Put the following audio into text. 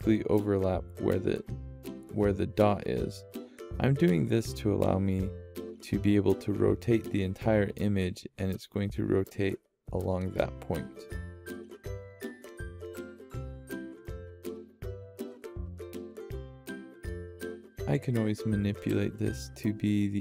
perfectly overlap where the dot is. I'm doing this to allow me to be able to rotate the entire image, and it's going to rotate along that point. I can always manipulate this to be the